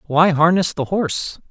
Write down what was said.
Why harness the horse?